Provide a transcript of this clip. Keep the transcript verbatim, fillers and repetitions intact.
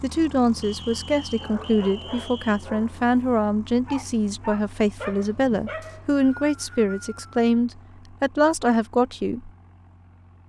The two dances were scarcely concluded before Catherine found her arm gently seized by her faithful Isabella, who in great spirits exclaimed, "At last I have got you!"